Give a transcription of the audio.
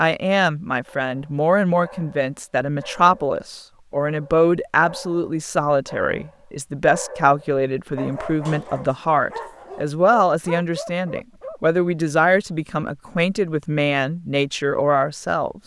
I am, my friend, more and more convinced that a metropolis, or an abode absolutely solitary, is the best calculated for the improvement of the heart, as well as the understanding, whether we desire to become acquainted with man, nature, or ourselves.